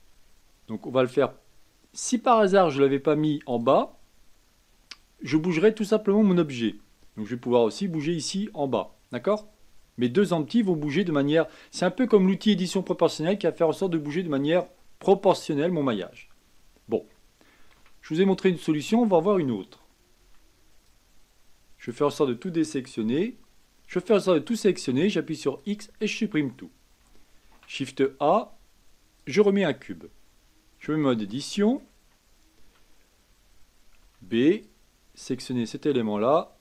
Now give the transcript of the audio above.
Donc on va le faire. Si par hasard je ne l'avais pas mis en bas, je bougerai tout simplement mon objet. Donc je vais pouvoir aussi bouger ici en bas. D'accord? Mes deux empties vont bouger de manière... C'est un peu comme l'outil édition proportionnelle qui va faire en sorte de bouger de manière proportionnelle mon maillage. Bon. Je vous ai montré une solution, on va en voir une autre. Je fais en sorte de tout désélectionner. Je fais en sorte de tout sélectionner, j'appuie sur X et je supprime tout. Shift A, je remets un cube. Je mets mode édition. B, sélectionner cet élément-là.